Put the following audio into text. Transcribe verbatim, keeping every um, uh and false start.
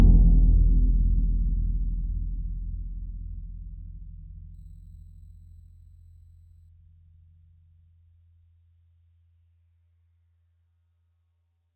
(no speech)